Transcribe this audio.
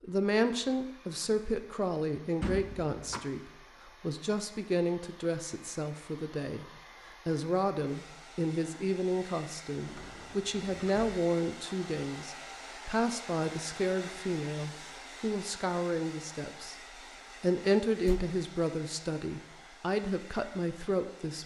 The mansion of Sir Pitt Crawley in Great Gaunt Street was just beginning to dress itself for the day, as Rawdon, in his evening costume, which he had now worn 2 days, passed by the scared female who was scouring the steps, and entered into his brother's study. "I'd have cut my throat this